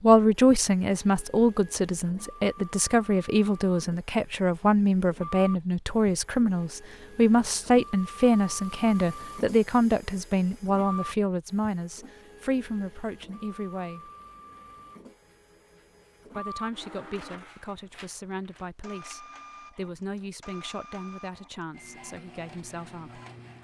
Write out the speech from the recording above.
While rejoicing, as must all good citizens, at the discovery of evildoers and the capture of one member of a band of notorious criminals, we must state in fairness and candour that their conduct has been, while on the field as miners, free from reproach in every way. By the time she got better, the cottage was surrounded by police. There was no use being shot down without a chance, so he gave himself up.